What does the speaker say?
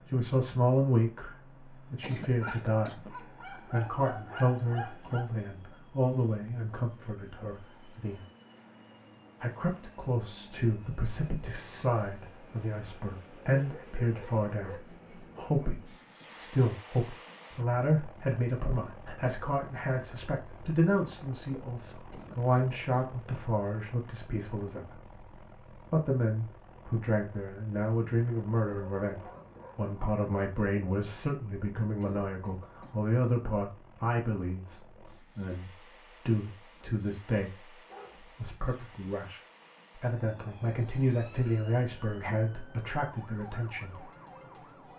She was so small and weak that she feared to die, and Carton held her cold hand all the way and comforted her to the end. I crept close to the precipitous side of the iceberg and peered far down, hoping, still hoping. The latter had made up her mind, as Carton had suspected, to denounce Lucy also. The wine shop of Defarge looked as peaceful as ever, but the men who drank there now were dreaming of murder and revenge. One part of my brain was certainly becoming maniacal, while the other part, I believed, and do to this day, was perfectly rational. Evidently, my continued activity on the iceberg had attracted their attention,